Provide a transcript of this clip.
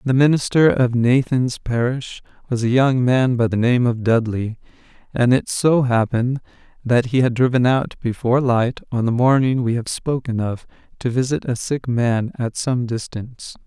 The minister of Nathan's parish was a young man by the name of Dudley, and it so happened that he had driven out before light on the morning we have spoken of to visit a sick man at some distance.